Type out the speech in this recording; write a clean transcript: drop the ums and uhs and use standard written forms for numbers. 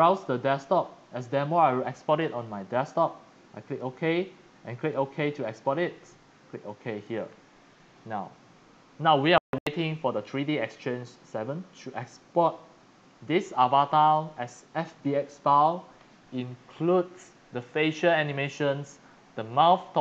browse the desktop. As demo, I will export it on my desktop. I click OK and click OK to export it. Click OK here. Now we are waiting for the 3D Exchange 7 to export this avatar as FBX file. Includes the facial animations, the mouth